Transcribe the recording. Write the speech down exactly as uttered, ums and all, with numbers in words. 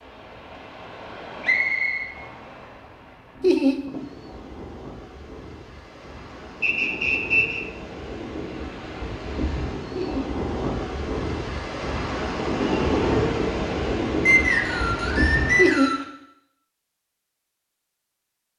Hihi.